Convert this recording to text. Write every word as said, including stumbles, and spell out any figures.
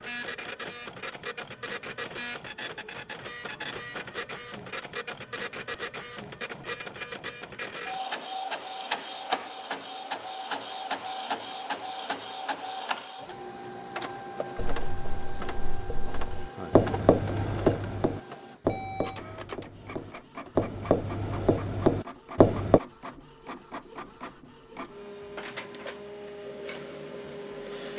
(no speech)